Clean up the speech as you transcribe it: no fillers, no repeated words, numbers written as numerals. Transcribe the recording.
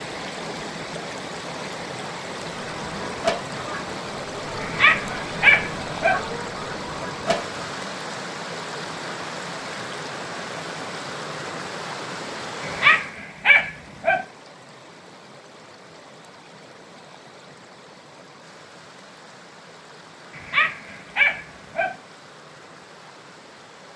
(no speech)